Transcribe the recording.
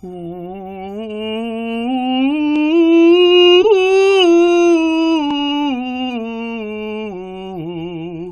(no speech)